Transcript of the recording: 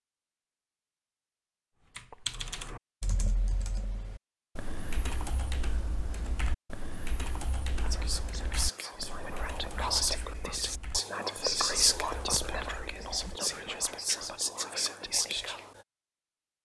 (no speech)